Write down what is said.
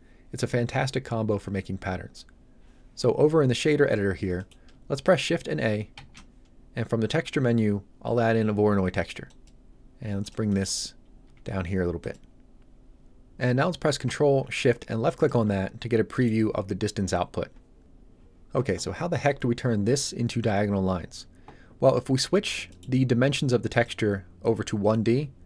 It's a fantastic combo for making patterns. So over in the shader editor here, let's press Shift and A, and from the texture menu, I'll add in a Voronoi texture. And let's bring this down here a little bit. And now let's press Control, Shift, and left click on that to get a preview of the distance output. Okay, so how the heck do we turn this into diagonal lines? Well, if we switch the dimensions of the texture over to 1D,